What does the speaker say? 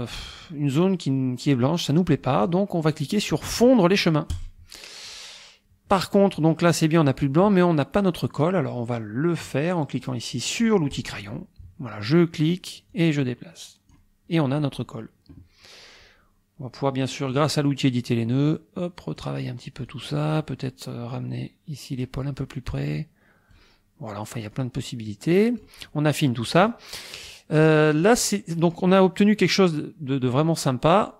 une zone qui est blanche, ça nous plaît pas, donc on va cliquer sur fondre les chemins. Par contre, donc là c'est bien, on n'a plus de blanc, mais on n'a pas notre colle, alors on va le faire en cliquant ici sur l'outil crayon. Voilà, je clique et je déplace. Et on a notre colle. On va pouvoir bien sûr, grâce à l'outil éditer les nœuds, hop, retravailler un petit peu tout ça, peut-être ramener ici l'épaule un peu plus près. Voilà, enfin il y a plein de possibilités. On affine tout ça. Là, donc on a obtenu quelque chose de vraiment sympa.